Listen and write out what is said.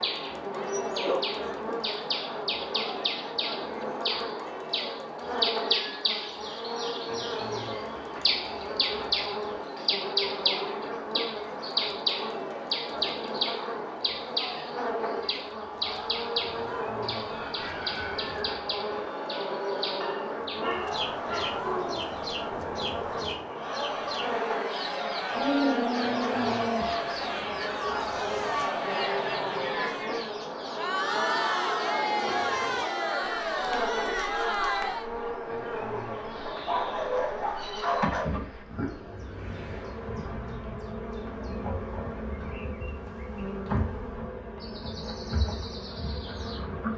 (no speech)